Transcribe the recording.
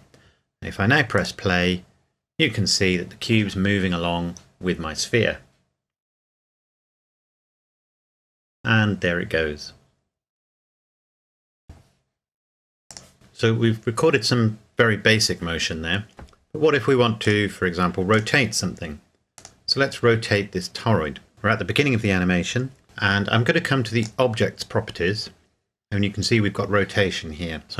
If I now press play, you can see that the cube's moving along with my sphere. And there it goes. So we've recorded some very basic motion there. But what if we want to, for example, rotate something? So let's rotate this toroid. We're at the beginning of the animation, and I'm going to come to the objects properties, and you can see we've got rotation here. So